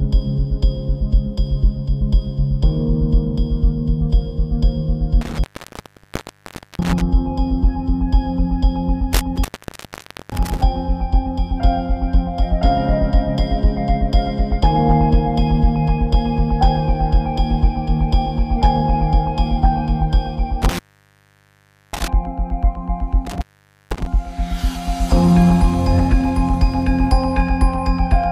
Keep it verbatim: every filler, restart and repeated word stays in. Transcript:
(no speech)